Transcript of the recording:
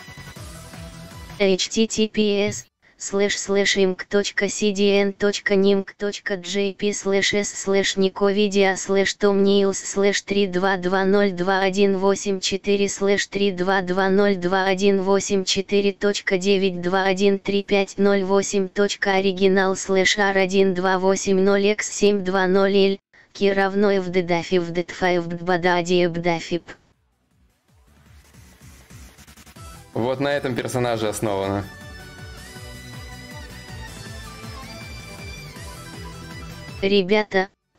https://imk.cdn.nim.jp/s/nicovidia/tom-news/32208.4/32208.4.22350x720l ки равно fddafi fddafi fddafi. Вот на этом персонаже основано. Ребята,